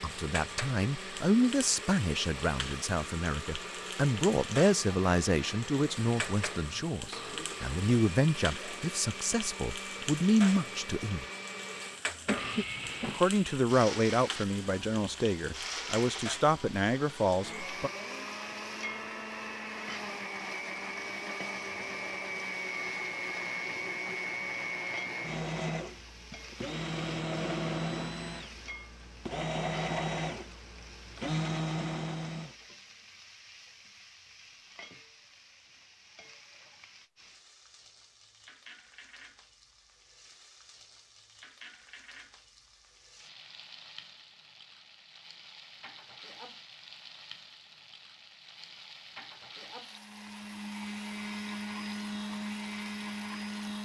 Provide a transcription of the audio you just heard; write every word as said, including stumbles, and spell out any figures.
Up to that time, only the Spanish had rounded South America and brought their civilization to its northwestern shores, and the new adventure, if successful, would mean much to England. According to the route laid out for me by General Steger, I was to stop at Niagara Falls, but